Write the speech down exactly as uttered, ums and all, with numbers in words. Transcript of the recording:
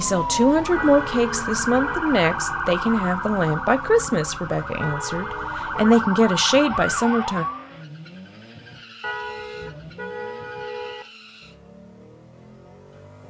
If we sell two hundred more cakes this month and next, they can have the lamp by Christmas, Rebecca answered, and they can get a shade by summertime.